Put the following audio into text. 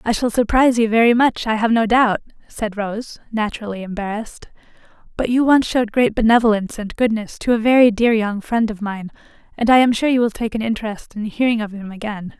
"I shall surprise you very much, I have no doubt," said Rose, naturally embarrassed. "But you once showed great benevolence and goodness to a very dear young friend of mine, and I am sure you will take an interest in hearing of him again."